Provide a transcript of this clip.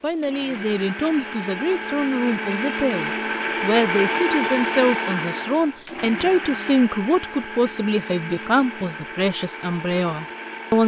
Finally, they returned to the great throne room of the palace, where they seated themselves on the throne and tried to think what could possibly have become of the precious umbrella.